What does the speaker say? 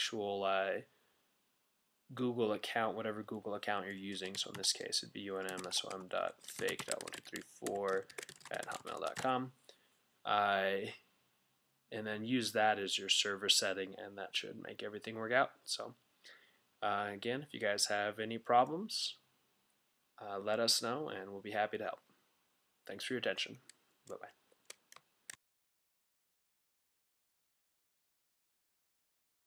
actual Google account, whatever Google account you're using. So in this case, it'd be unm.fake.1234@hotmail.com. And then use that as your server setting, and that should make everything work out. So again, if you guys have any problems, let us know, and we'll be happy to help. Thanks for your attention. Bye-bye.